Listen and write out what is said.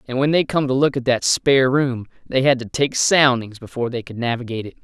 And when they come to look at that spare room, they had to take soundings before they could navigate it.